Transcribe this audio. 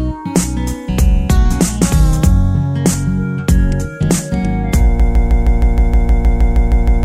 (no speech)